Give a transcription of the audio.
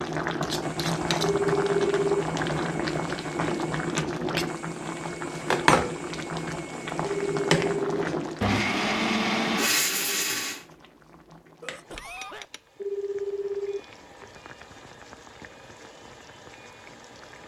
(no speech)